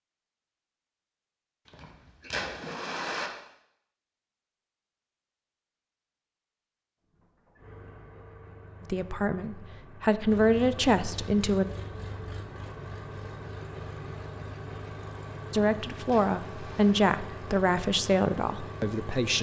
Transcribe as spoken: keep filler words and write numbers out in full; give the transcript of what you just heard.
The apartment had converted a chest into a directed Flora and Jack, the raffish sailor doll. Over the patient.